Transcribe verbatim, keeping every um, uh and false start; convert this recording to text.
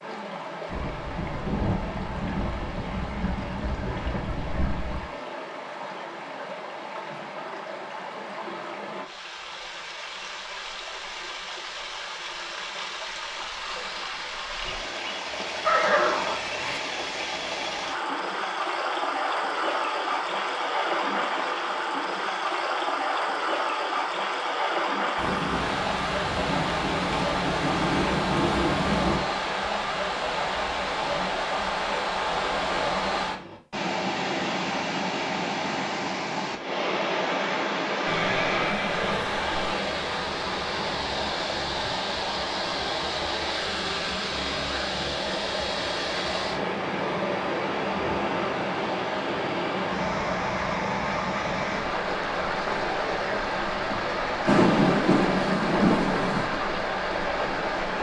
(no speech)